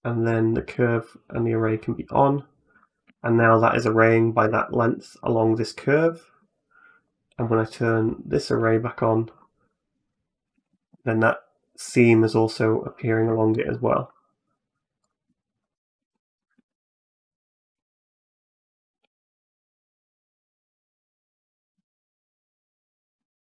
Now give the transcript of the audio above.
and then the curve and the array can be on. And now that is arraying by that length along this curve. And when I turn this array back on, then that seam is also appearing along it as well.